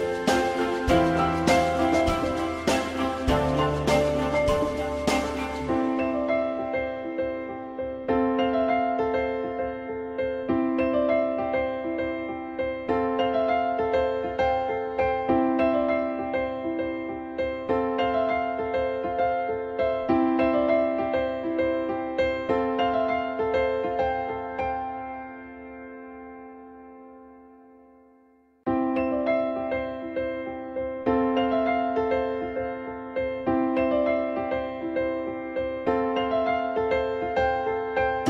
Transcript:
(no speech)